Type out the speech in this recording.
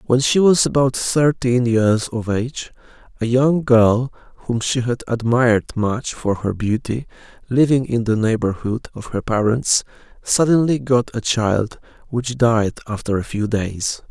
When she was about 13 years of age, a young girl whom she had admired much for her beauty, living in the neighborhood of her parents, suddenly got a child which died after a few days.